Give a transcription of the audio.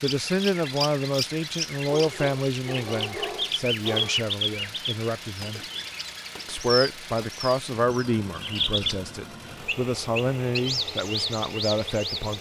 the descendant of one of the most ancient and loyal families in England, said the young Chevalier, interrupting him. Swear it by the cross of our Redeemer, he protested, with a solemnity that was not without effect upon